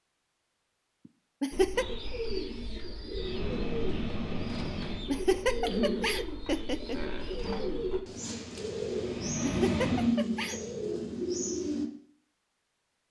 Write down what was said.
(no speech)